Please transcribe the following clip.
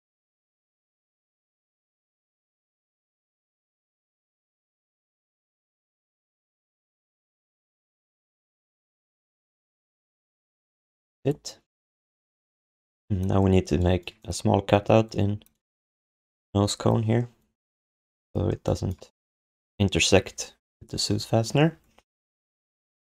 it. Now we need to make a small cutout in nose cone here, so it doesn't intersect with the soothe fastener.